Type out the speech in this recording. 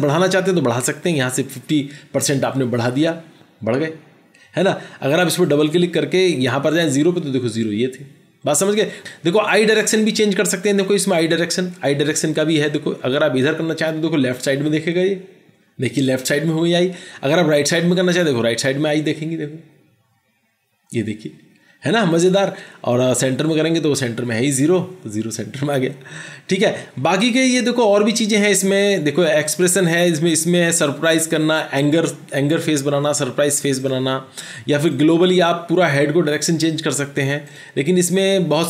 बढ़ाना चाहते हैं तो बढ़ा सकते हैं, यहाँ से 50% आपने बढ़ा दिया, बढ़ गए, है ना। अगर आप इस पर डबल क्लिक करके यहाँ पर जाएं 0 पे तो देखो 0 ये थे, बात समझ गए। देखो आई डायरेक्शन भी चेंज कर सकते हैं, देखो इसमें आई डायरेक्शन का भी है। देखो अगर आप इधर करना चाहें तो देखो लेफ्ट साइड में देखेगा, ये देखिए लेफ्ट साइड में हो गई आई। अगर आप राइट साइड में करना चाहें देखो राइट साइड में आई देखेंगे, देखो ये देखिए, है ना, मज़ेदार। और सेंटर में करेंगे तो वो सेंटर में है ही 0, तो 0 सेंटर में आ गया, ठीक है। बाकी के ये देखो और भी चीज़ें हैं इसमें, देखो एक्सप्रेशन है इसमें है सरप्राइज़ करना, एंगर फेस बनाना, सरप्राइज फेस बनाना, या फिर ग्लोबली आप पूरा हेड को डायरेक्शन चेंज कर सकते हैं। लेकिन इसमें बहुत